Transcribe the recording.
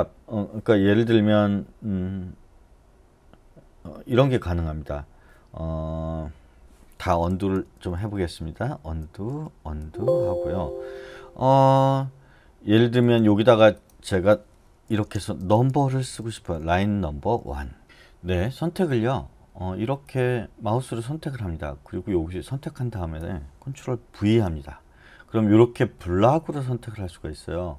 그러니까 예를 들면 이런 게 가능합니다. 다 언두를 좀 해보겠습니다. 언두 하고요. 예를 들면 여기다가 제가 이렇게 해서 넘버를 쓰고 싶어요. 라인 넘버 1. 네, 선택을요. 이렇게 마우스로 선택을 합니다. 그리고 여기 선택한 다음에 컨트롤 V 합니다. 그럼 이렇게 블락으로 선택을 할 수가 있어요.